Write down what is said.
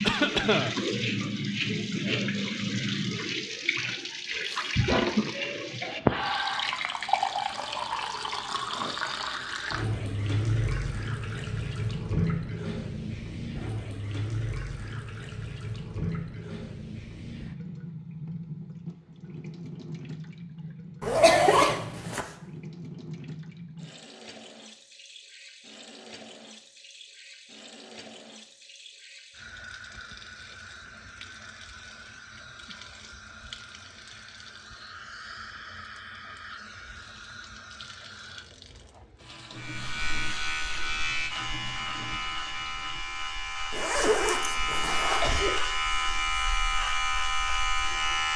(no speech)